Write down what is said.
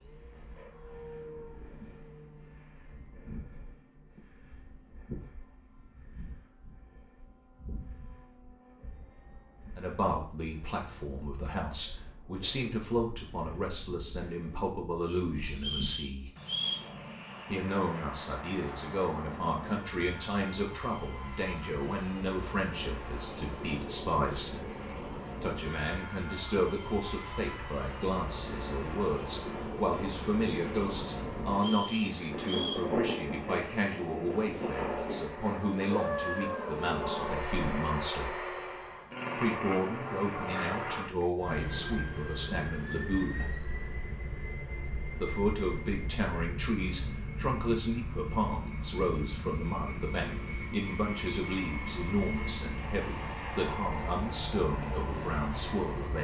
And above the platform of the house, which seemed to float upon a restless and impalpable illusion of a sea. He had known Assad years ago in a far country in times of trouble and danger when no friendship is to be despised. Such a man can disturb the course of fate by glances or words, while his familiar ghosts are not easy to propitiate by casual wayfarers upon whom they long to wreak the malice of their human master. Creek-bordered, opening out into a wide sweep of a stagnant lagoon. The foot of big towering trees, trunkless nipa palms, rose from the mud of the bank in bunches of leaves enormous and heavy that hung unstirring over the brown swirl of